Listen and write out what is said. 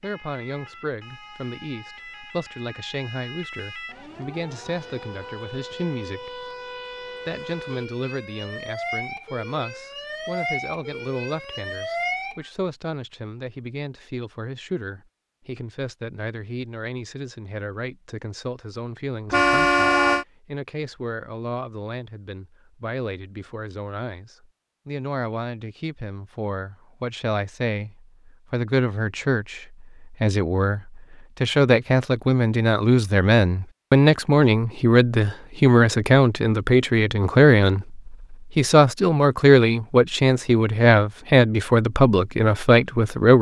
Thereupon a young sprig, from the east, blustered like a Shanghai rooster, and began to sass the conductor with his chin music. That gentleman delivered the young aspirant for a muss, one of his elegant little left-handers, which so astonished him that he began to feel for his shooter. He confessed that neither he nor any citizen had a right to consult his own feelings of conscience in a case where a law of the land had been violated before his own eyes. Leonora wanted to keep him for, what shall I say, for the good of her church, as it were, to show that Catholic women do not lose their men. When next morning he read the humorous account in the Patriot and Clarion, he saw still more clearly what chance he would have had before the public in a fight with the railroad